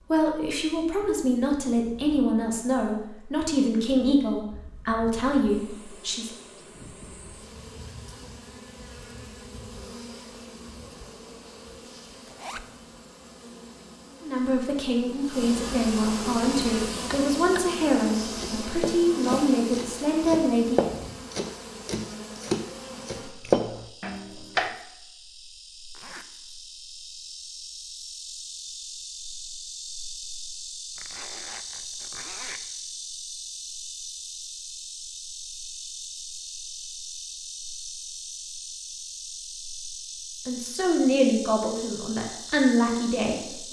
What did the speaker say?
Well, if you will promise me not to let anyone else know, not even King Eagle, I will tell you. She's... A number of the kings and queens of Denmark are too. There was once a heron, a pretty, long-legged, slender lady. And so nearly gobbled him on that unlucky day.